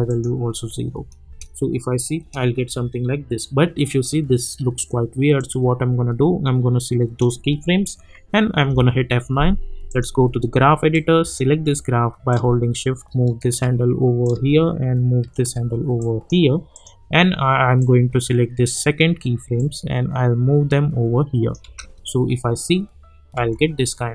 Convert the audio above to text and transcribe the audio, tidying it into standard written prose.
value also 0. So if I see, I'll get something like this. But if you see, this looks quite weird. So what I'm gonna do, I'm gonna select those keyframes and I'm gonna hit F9. Let's go to the graph editor, select this graph by holding shift, move this handle over here and move this handle over here, and I'm going to select this second keyframes and I'll move them over here. So if I see, I'll get this kind